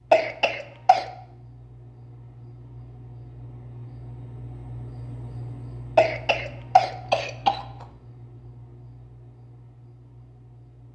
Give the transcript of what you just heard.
(no speech)